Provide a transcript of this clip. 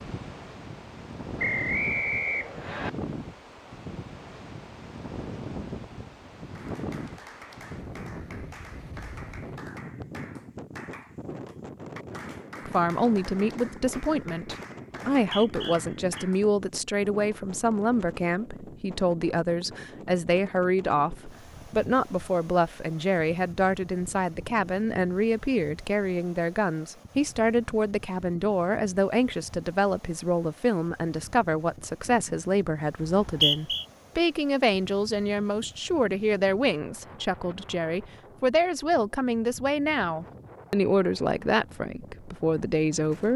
Farm only to meet with disappointment. "I hope it wasn't just a mule that strayed away from some lumber camp," he told the others as they hurried off, but not before Bluff and Jerry had darted inside the cabin and reappeared carrying their guns. He started toward the cabin door as though anxious to develop his roll of film and discover what success his labor had resulted in. "Speaking of angels, and you're most sure to hear their wings," chuckled Jerry, "for there's Will coming this way now." "Any orders like that, Frank, before the day's over?"